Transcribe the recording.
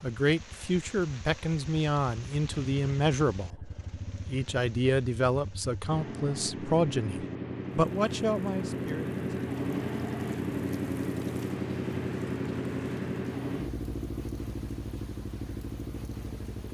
A great future beckons me on into the immeasurable. Each idea develops a countless progeny. But what shall my spirit...